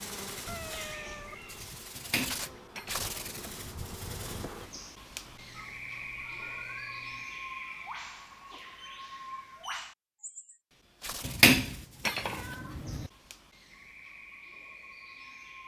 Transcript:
(no speech)